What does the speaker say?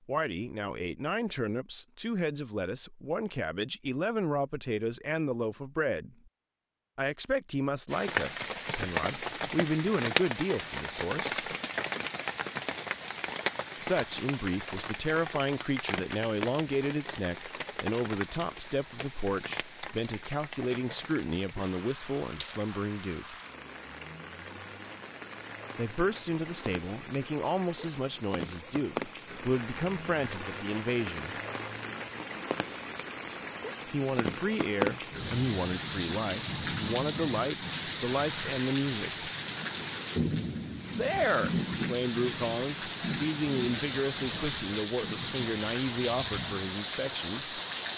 Whitey now ate 9 turnips, 2 heads of lettuce, 1 cabbage, 11 raw potatoes, and the loaf of bread. "I expect he must like us, Penrod. We've been doing a good deal for this horse." Such, in brief, was the terrifying creature that now elongated its neck, and over the top step of the porch bent a calculating scrutiny upon the wistful and slumbering Duke. They burst into the stable, making almost as much noise as Duke, who had become frantic at the invasion. He wanted free air, and he wanted free life. He wanted the lights, and the music. "There!" exclaimed Ruth Collins, seizing and vigorously twisting the wartless finger naively offered for his inspection.